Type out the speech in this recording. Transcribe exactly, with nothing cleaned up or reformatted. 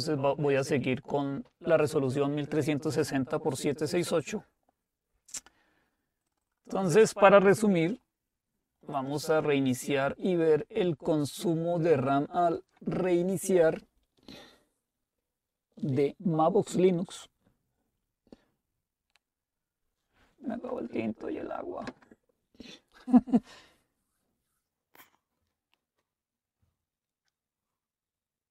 Entonces voy a seguir con la resolución mil trescientos sesenta por setecientos sesenta y ocho. Entonces, para resumir, vamos a reiniciar y ver el consumo de RAM al reiniciar de Mavox Linux. Me acabó el tinto y el agua.